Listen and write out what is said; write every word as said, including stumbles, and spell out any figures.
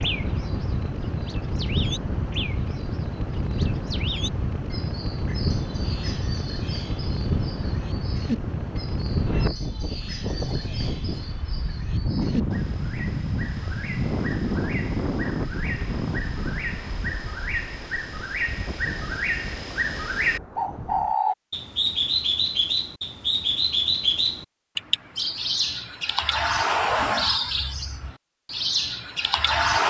(no speech)